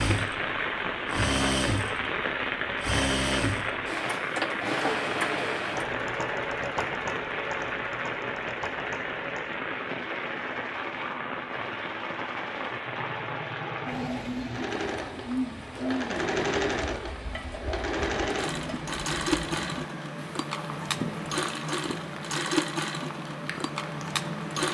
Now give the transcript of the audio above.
(no speech)